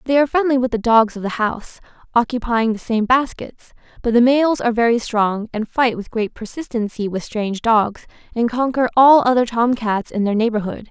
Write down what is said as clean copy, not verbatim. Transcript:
They are friendly with the dogs of the house, occupying the same baskets, but the males are very strong and fight with great persistency with strange dogs and conquer all other tomcats in their neighborhood.